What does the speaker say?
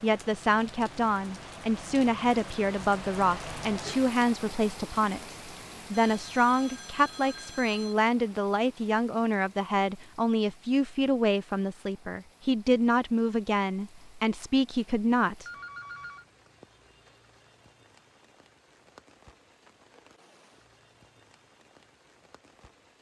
Yet the sound kept on, and soon a head appeared above the rock, and 2 hands were placed upon it. Then a strong, cat-like spring landed the lithe young owner of the head only a few feet away from the sleeper. He did not move again, and speak he could not.